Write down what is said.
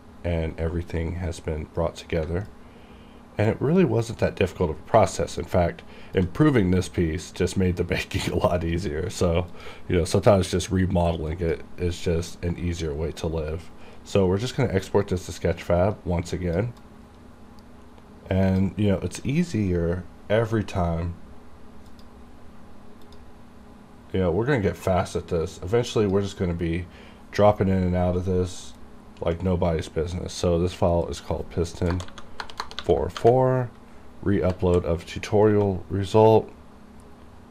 and everything has been brought together. And it really wasn't that difficult of a process. In fact, improving this piece just made the baking a lot easier. So, you know, sometimes just remodeling it is just an easier way to live. So we're just going to export this to Sketchfab once again. And, you know, it's easier every time. You know, we're going to get fast at this. Eventually, we're just going to be dropping in and out of this like nobody's business. So this file is called piston44, re-upload of tutorial result.